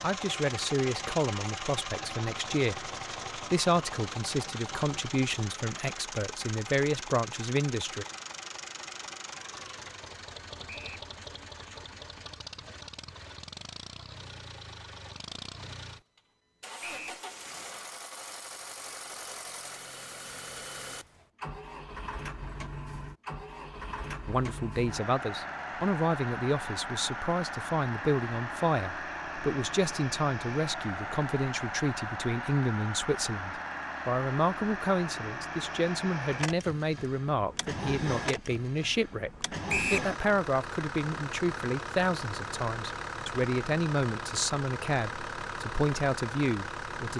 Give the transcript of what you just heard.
I've just read a serious column on the prospects for next year. This article consisted of contributions from experts in the various branches of industry. Wonderful deeds of others. On arriving at the office, was surprised to find the building on fire, but was just in time to rescue the confidential treaty between England and Switzerland. By a remarkable coincidence, this gentleman had never made the remark that he had not yet been in a shipwreck. Yet that paragraph could have been written truthfully thousands of times, was ready at any moment to summon a cab, to point out a view, or to